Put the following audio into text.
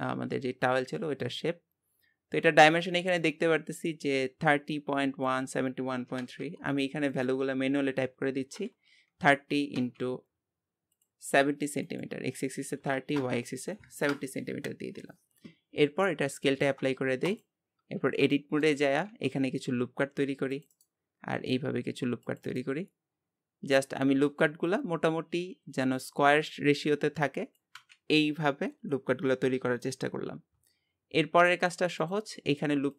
আমাদের যে টাওয়েল ছিল ওইটার শেপ। তো এটার ডাইমেনশন এখানে দেখতে পারতেছি যে 30.1, 71.3। আমি এখানে ভ্যালুগুলো ম্যানুয়ালি টাইপ করে দিচ্ছি। 30 × 70 সেন্টিমিটার, এক্স এক্সিসে 30, ওয়াই এক্সিসে 70 সেন্টিমিটার দিয়ে দিলাম। এরপর এটা স্কেলটা অ্যাপ্লাই করে দেই। এরপর এডিট মোডে যায়া এখানে কিছু লুপ কাট তৈরি করি, আর এইভাবে কিছু লুপ কাট তৈরি করি। জাস্ট আমি লুপ কাটগুলো মোটামুটি যেন স্কোয়ার রেশিওতে থাকে এইভাবে লুপ কাটগুলো তৈরি করার চেষ্টা করলাম। এরপরের কাজটা সহজ, এখানে লুপ